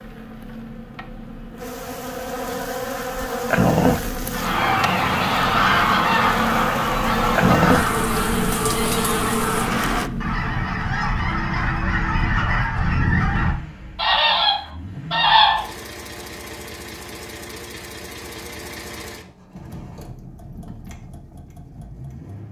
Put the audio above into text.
(no speech)